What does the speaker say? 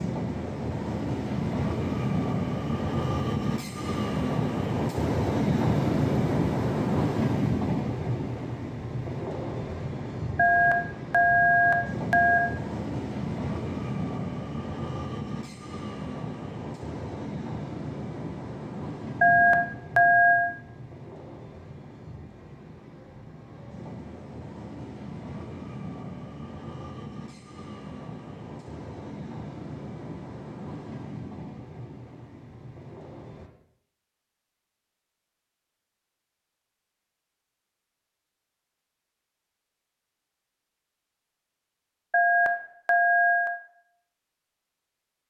(no speech)